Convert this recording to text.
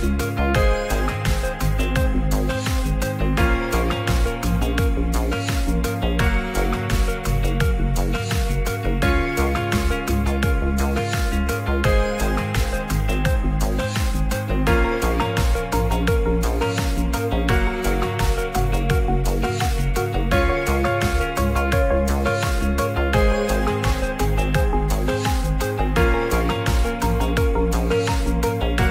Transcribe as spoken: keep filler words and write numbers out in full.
(no speech)